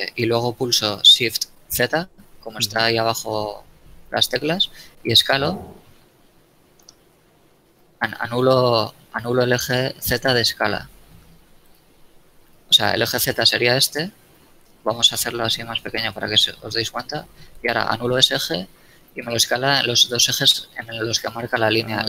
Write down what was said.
y luego pulso Shift Z, como está ahí abajo las teclas, y escalo, anulo el eje Z de escala. O sea, el eje Z sería este. Vamos a hacerlo así más pequeño para que os deis cuenta. Y ahora anulo ese eje y me lo escala en los dos ejes en los que marca la línea